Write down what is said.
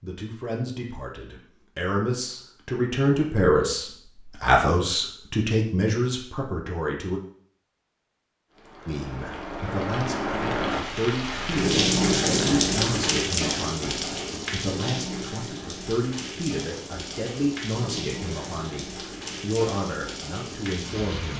The two friends departed, Aramis to return to Paris, Athos to take measures preparatory to it. At the last 30 feet of it, a deadly nausea came upon me. Your honor, not to inform him